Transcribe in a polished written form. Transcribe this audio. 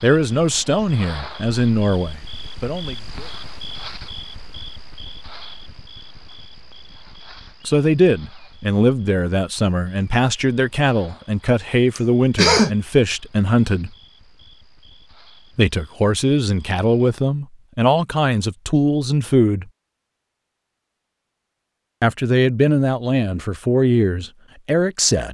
There is no stone here, as in Norway, but only brick. So they did, and lived there that summer, and pastured their cattle, and cut hay for the winter, and fished and hunted. They took horses and cattle with them, and all kinds of tools and food. After they had been in that land for 4 years, Eric said,